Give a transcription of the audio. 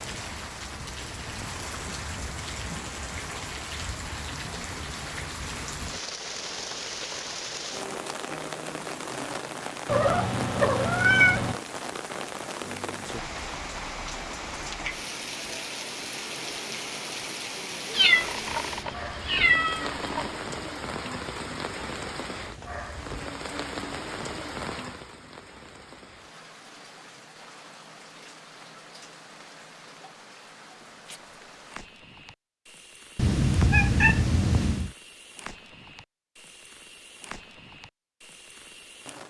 (no speech)